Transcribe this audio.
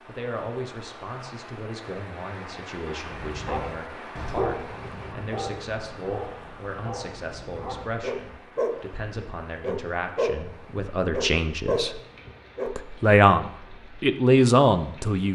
but they are always responses to what is going on in the situation in which they are part, and their successful or unsuccessful expression depends upon their interaction with other changes. Lay on. It lays on till you